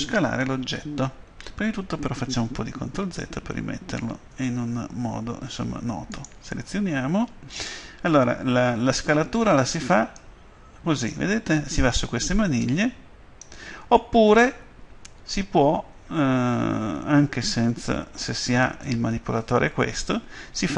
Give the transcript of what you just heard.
scalare l'oggetto. Prima di tutto però facciamo un po' di CTRL Z per rimetterlo in un modo insomma noto. Selezioniamo. Allora la scalatura la si fa così, vedete? Si va su queste maniglie, oppure si può anche senza, se si ha il manipolatore questo, si fa